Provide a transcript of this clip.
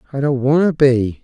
I don't want to be.